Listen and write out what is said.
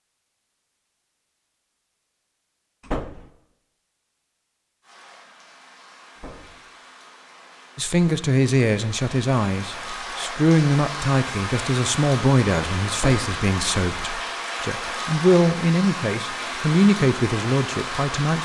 His fingers to his ears and shut his eyes, screwing them up tightly just as a small boy does when his face is being soaked. And will, in any case, communicate with his lordship by tonight's